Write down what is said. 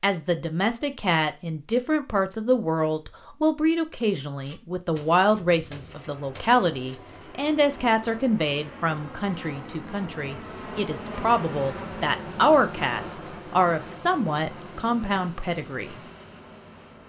as the domestic cat in different parts of the world will breed occasionally with the wild races of the locality, and as cats are conveyed from country to country, it is probable that our cats are of somewhat compound pedigree.